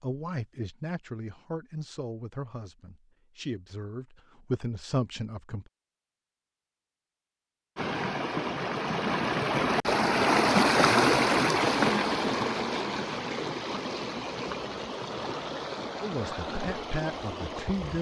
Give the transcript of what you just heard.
A wife is naturally heart and soul with her husband, she observed, with an assumption of It was the pat-pat of the two